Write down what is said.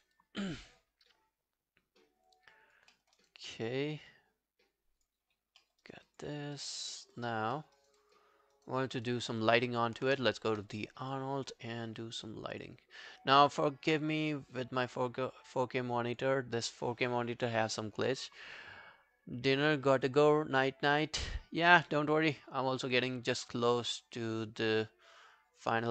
Okay. Got this. Now, I wanted to do some lighting onto it. Let's go to the Arnold and do some lighting. Now, forgive me with my 4K monitor. This 4K monitor has some glitch. Dinner, gotta go, night. Yeah, don't worry. I'm also getting just close to the final